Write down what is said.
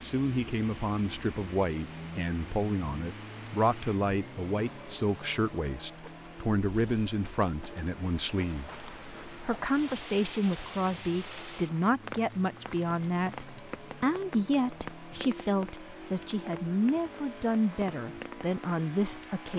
Soon he came upon the strip of white, and, pulling on it, brought to light a white silk shirtwaist, torn to ribbons in front and at one sleeve. Her conversation with Crosbie did not get much beyond that, and yet she felt that she had never done better than on this occasion.